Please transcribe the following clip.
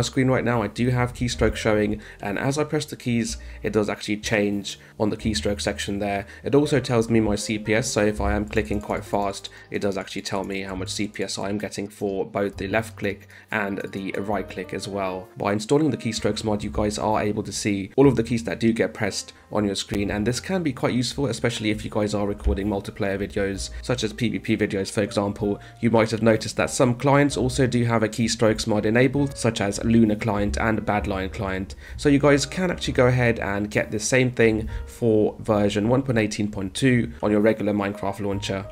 screen right now I do have keystrokes showing, and as I press the keys it does actually change on the keystroke section there. It also tells me my CPS, so if I am clicking quite fast it does actually tell me how much CPS I am getting for both the left click and the right click as well. By installing the keystrokes mod, you guys are able to see all of the keys that do get pressed on your screen, and this can be quite useful, especially if you guys are recording multiplayer videos such as PvP videos for example. You might have noticed that some clients also do have a keystrokes mod enabled, such as Luna client and Badlion client, so you guys can actually go ahead and get the same thing for version 1.18.2 on your regular Minecraft launcher.